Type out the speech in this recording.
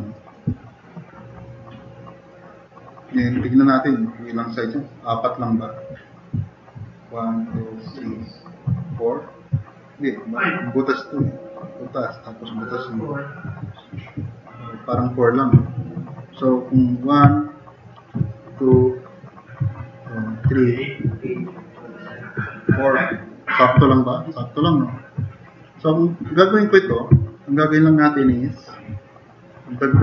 Then, tignan natin ilang sides yan. 4 lang ba? 1, 2, 3, 4. Hindi, butas to. Butas, tapos butas mo. Parang 4 lang. So, kung 1, 2, 3, 4. Sakto lang ba? Sakto lang, no? So, kung gagawin ko ito, ang gagawin lang natin is